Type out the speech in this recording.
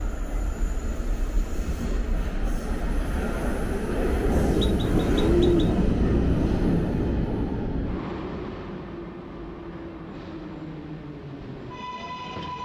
(no speech)